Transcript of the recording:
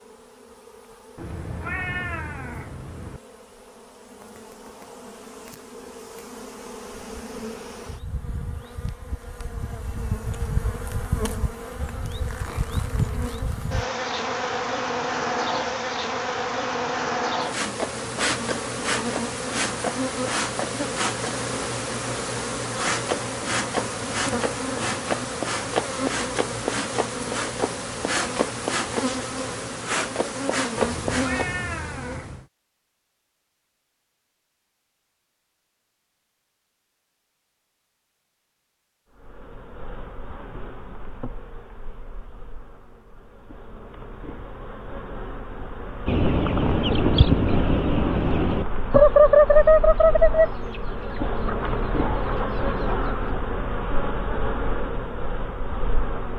(no speech)